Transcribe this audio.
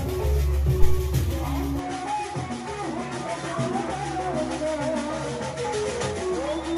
(no speech)